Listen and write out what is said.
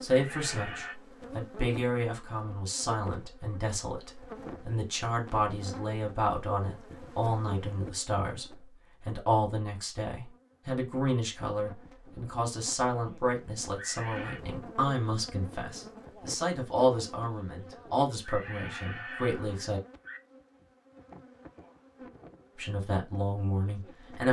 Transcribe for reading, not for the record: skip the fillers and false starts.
Save for such, that big area of common was silent and desolate, and the charred bodies lay about on it all night under the stars, and all the next day. It had a greenish color, and caused a silent brightness like summer lightning. I must confess, the sight of all this armament, all this preparation, greatly excited of that long morning, and